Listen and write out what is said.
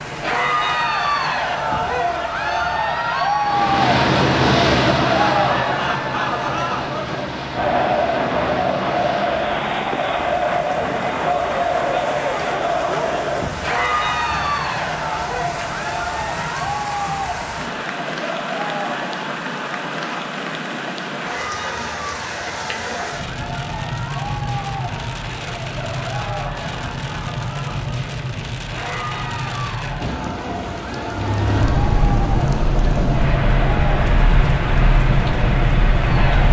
(no speech)